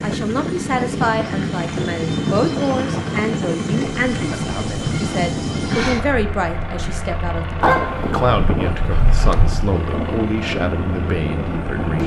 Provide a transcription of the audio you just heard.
I shall not be satisfied until I can manage both oars and row you and you, Starboard, she said, looking very bright as she stepped out of the boat. The cloud began to cover the sun slowly, wholly shadowing the bay in deeper green.